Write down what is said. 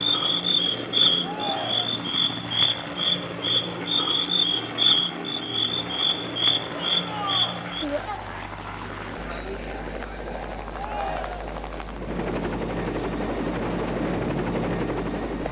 (no speech)